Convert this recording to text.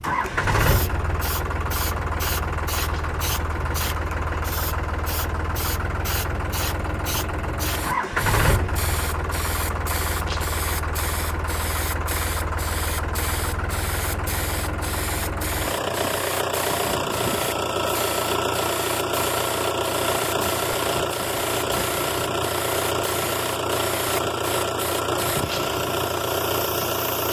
(no speech)